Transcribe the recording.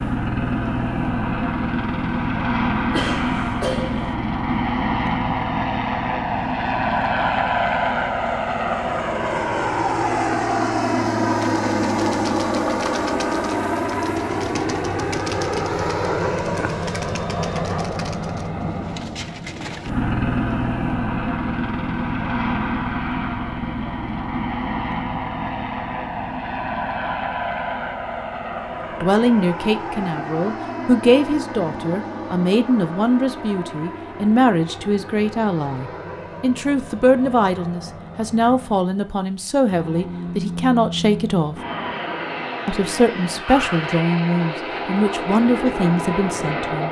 Dwelling near Cape Canaveral, who gave his daughter, a maiden of wondrous beauty, in marriage to his great ally. In truth, the burden of idleness has now fallen upon him so heavily that he cannot shake it off. Out of certain special drawing rooms in which wonderful things have been sent to him.